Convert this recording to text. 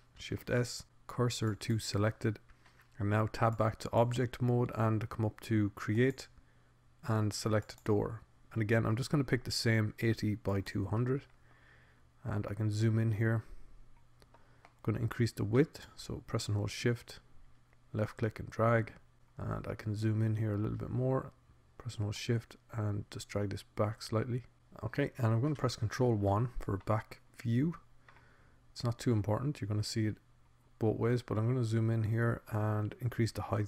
Shift S, cursor to selected, and now tab back to object mode and come up to create and select door. And again, I'm just going to pick the same 80 by 200, and I can zoom in here. I'm going to increase the width, so press and hold shift, left click and drag, and I can zoom in here a little bit more, press and hold shift and just drag this back slightly. Okay, and I'm going to press Control 1 for back view. It's not too important, you're going to see it both ways, but I'm going to zoom in here and increase the height